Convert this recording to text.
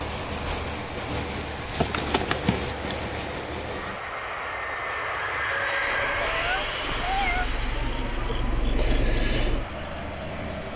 (no speech)